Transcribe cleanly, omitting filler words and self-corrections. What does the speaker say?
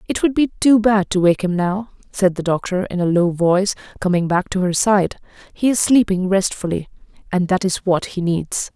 "It would be too bad to wake him now," said the doctor in a low voice, coming back to her side. "He is sleeping restfully, and that is what he needs."